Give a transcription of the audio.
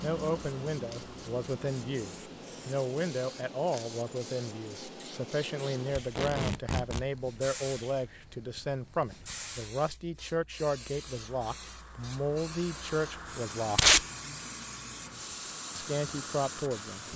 No open window was within view. No window at all was within view, sufficiently near the ground to have enabled their old legs to descend from it. The rusty churchyard gate was locked. The mouldy church was locked. Scanty cropped towards them.